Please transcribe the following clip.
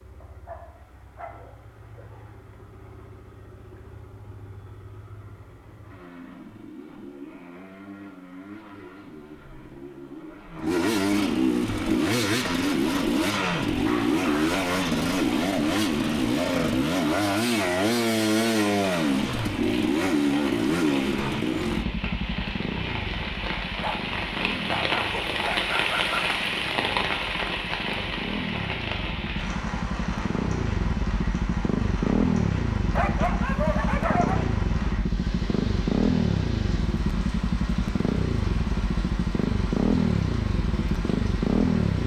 (no speech)